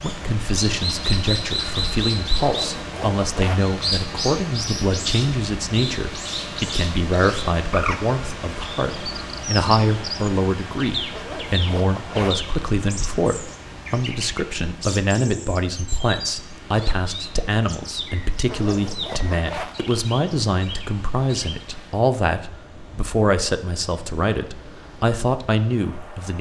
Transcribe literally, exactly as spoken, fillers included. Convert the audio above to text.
What can physicians conjecture from feeling the pulse unless they know that according as the blood changes its nature, it can be rarefied by the warmth of the heart in a higher or lower degree, and more or less quickly than before? From the description of inanimate bodies and plants, I passed to animals, and particularly to man. It was my design to comprise in it all that, before I set myself to write it, I thought I knew of the